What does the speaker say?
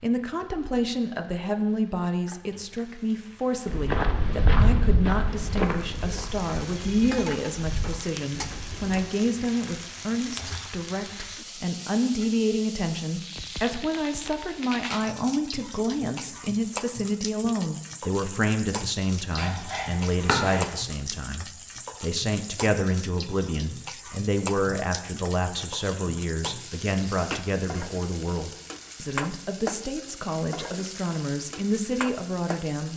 In the contemplation of the heavenly bodies, it struck me forcibly that I could not distinguish a star with nearly as much precision when I gazed on it with earnest, direct, and undeviating attention as when I suffered my eye only to glance in its vicinity alone. They were framed at the same time and laid aside at the same time. They sank together into oblivion, and they were, after the lapse of several years, again brought together before the world. President of the States College of Astronomers in the city of Rotterdam